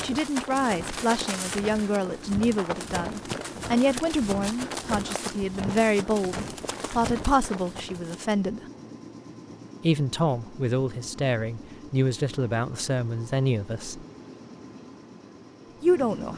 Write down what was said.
She didn't rise, flushing as a young girl at Geneva would have done, and yet Winterbourne, conscious that he had been very bold, thought it possible she was offended. Even Tom, with all his staring, knew as little about the sermon as any of us. "You don't know